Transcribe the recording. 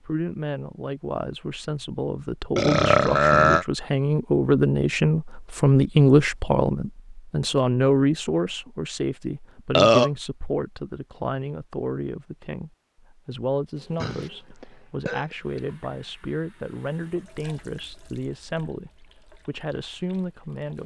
Prudent men likewise were sensible of the total destruction which was hanging over the nation from the English Parliament, and saw no resource or safety but in giving support to the declining authority of the king, as well as his numbers, was actuated by a spirit that rendered it dangerous to the assembly, which had assumed the command of